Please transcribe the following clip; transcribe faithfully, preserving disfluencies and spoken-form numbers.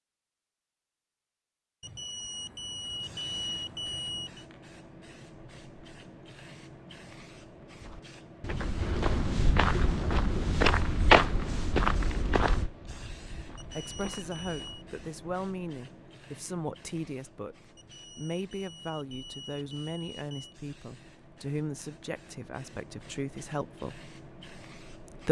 Expresses a hope that this well-meaning, if somewhat tedious book, may be of value to those many earnest people to whom the subjective aspect of truth is helpful.